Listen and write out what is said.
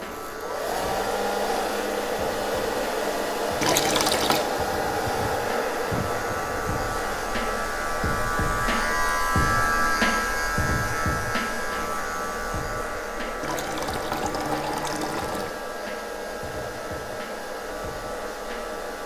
(no speech)